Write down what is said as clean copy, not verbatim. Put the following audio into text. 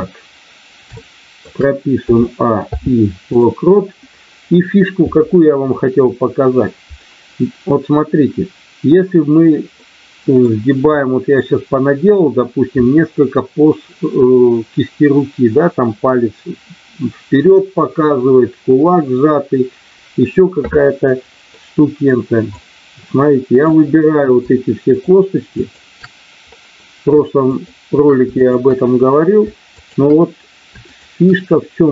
прописан А и локрот. И фишку, какую я вам хотел показать. Вот смотрите, если мы сгибаем, вот я сейчас понаделал, допустим, несколько поз кисти руки, да, там палец вперед показывает, кулак сжатый, еще какая-то штукента. Смотрите, я выбираю вот эти все косточки. В прошлом ролике я об этом говорил, но вот фишка в чем?